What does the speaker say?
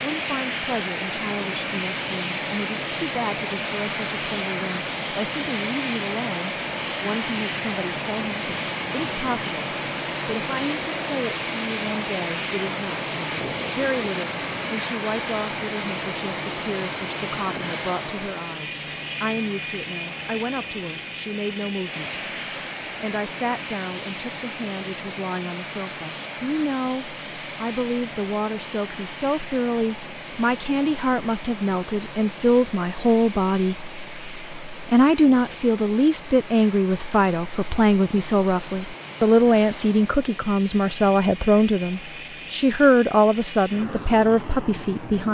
One finds pleasure in childish enough things, and it is too bad to destroy such a pleasure when, by simply leaving it alone, one can make somebody so happy. It is possible, but if I am to say it to you one day, it is not tonight. Very little," and she wiped off with her handkerchief the tears which the coffee had brought to her eyes. "I am used to it now." I went up to her. She made no movement, and I sat down and took the hand which was lying on the sofa. "Do you know, I believe the water soaked me so thoroughly my candy heart must have melted and filled my whole body. And I do not feel the least bit angry with Fido for playing with me so roughly." The little ants eating cookie crumbs Marcella had thrown to them. She heard, all of a sudden, the patter of puppy feet behind